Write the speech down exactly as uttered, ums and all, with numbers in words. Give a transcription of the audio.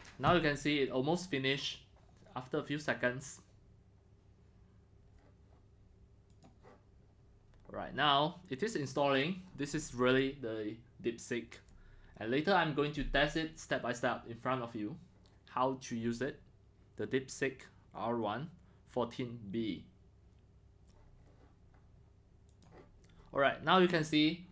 Now you can see it almost finished after a few seconds. Right now, it is installing. This is really the DeepSeek. And later I'm going to test it step by step in front of you, how to use it, the DeepSeek R one fourteen B. Alright, now you can see